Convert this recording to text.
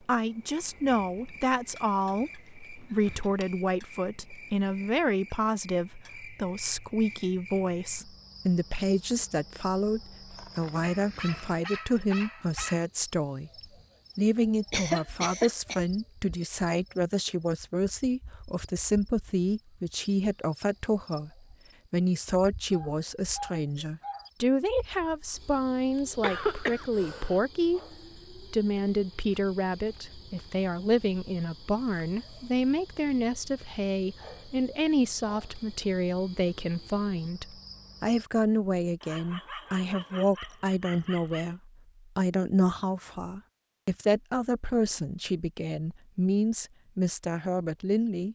"I just know, that's all," retorted Whitefoot in a very positive though squeaky voice. In the pages that followed, the writer confided to him her sad story, leaving it to her father's friend to decide whether she was worthy of the sympathy which he had offered to her when he thought she was a stranger. "Do they have spines like Prickly Porky?" demanded Peter Rabbit. "If they are living in a barn, they make their nest of hay and any soft material they can find." "I have gone away again. I have walked I don't know where. I don't know how far. If that other person," she began, "means Mr. Herbert Linley,